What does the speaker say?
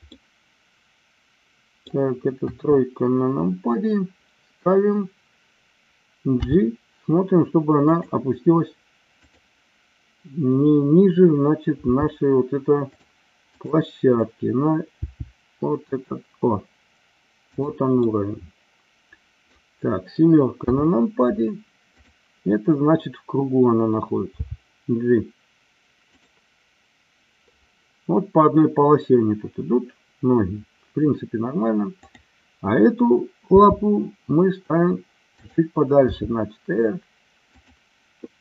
Так, эта тройка на нампаде. Ставим G. Смотрим, чтобы она опустилась не ниже, значит, нашей вот этой площадки. На вот этот. О, вот он уровень. Так, 7 на нампаде. Это значит в кругу она находится. G. Вот по одной полосе они тут идут, ноги. В принципе нормально. А эту лапу мы ставим чуть подальше. Значит, R.